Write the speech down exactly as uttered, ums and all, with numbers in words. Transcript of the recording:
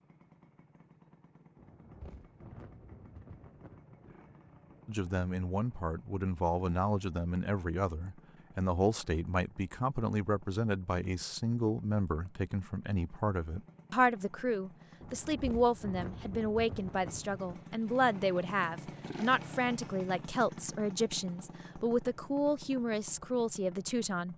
Knowledge of them in one part would involve a knowledge of them in every other, and the whole state might be competently represented by a single member taken from any part of it. The heart of the crew, the sleeping wolf in them, had been awakened by the struggle, and blood they would have, not frantically like Celts or Egyptians, but with the cool, humorous cruelty of the Teuton.